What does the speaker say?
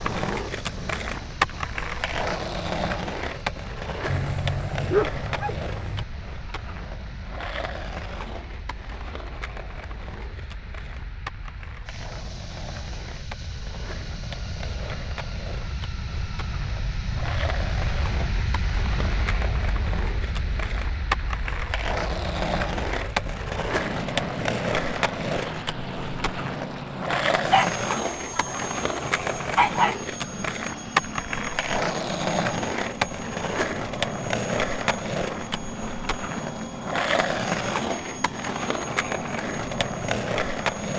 (no speech)